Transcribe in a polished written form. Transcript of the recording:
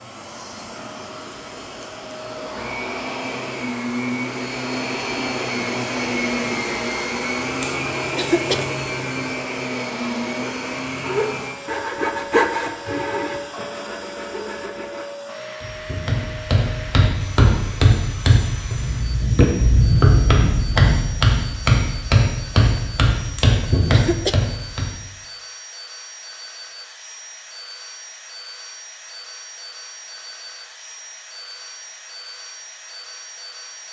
(no speech)